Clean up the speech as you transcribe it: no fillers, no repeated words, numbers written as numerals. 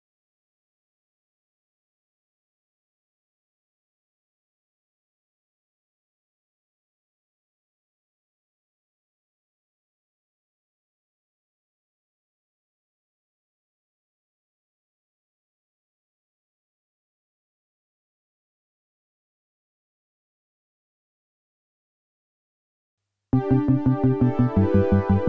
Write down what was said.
(no speech)